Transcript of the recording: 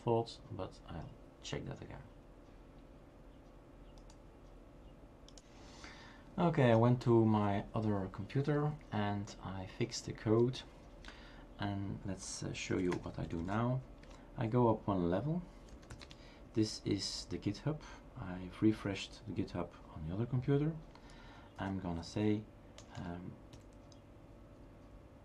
false, but I'll check that again. Okay, I went to my other computer and I fixed the code, and let's show you what I do now. I go up one level. This is the GitHub. I've refreshed the GitHub on the other computer. I'm gonna say